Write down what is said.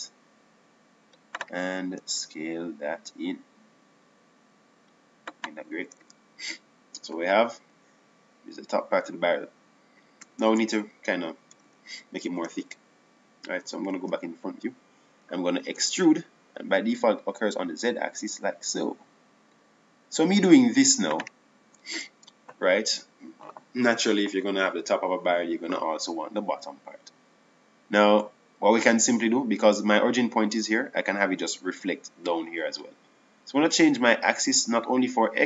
and scale that in. Isn't that great? So we have is the top part of the barrel. Now we need to kind of make it more thick. Alright, so I'm going to go back in the front view. I'm going to extrude, and by default occurs on the Z axis like so. So me doing this now, right? Naturally, if you're going to have the top of a barrel, you're going to also want the bottom part. Now, what we can simply do, because my origin point is here, I can have it just reflect down here as well. So I'm going to change my axis not only for X,